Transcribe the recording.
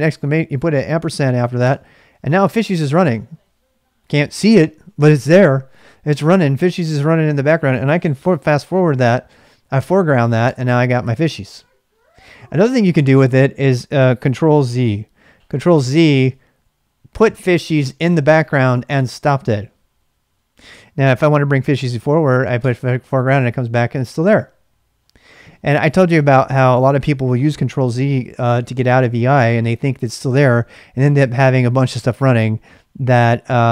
exclamation, you put an ampersand after that, and now Fishies is running. Can't see it, but it's there. It's running. Fishies is running in the background, and I can fast forward that. I foreground that, and now I got my Fishies. Another thing you can do with it is Control Z. Control Z, put Fishies in the background and stop dead. Now, if I want to bring Fishies forward, I put foreground and it comes back and it's still there. And I told you about how a lot of people will use Control Z to get out of EI, and they think it's still there, and end up having a bunch of stuff running that